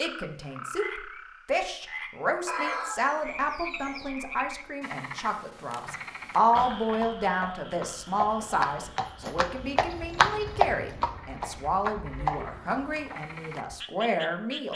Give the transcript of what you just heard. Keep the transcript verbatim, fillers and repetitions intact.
It contains soup, fish, roast meat, salad, apple dumplings, ice cream, and chocolate drops, all boiled down to this small size so it can be conveniently carried and swallowed when you are hungry and need a square meal.